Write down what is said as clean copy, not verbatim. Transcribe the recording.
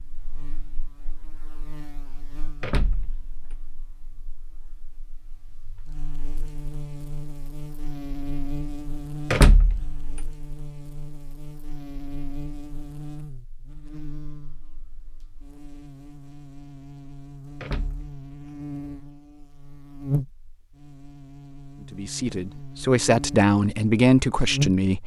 To be seated, so he sat down and began to question me.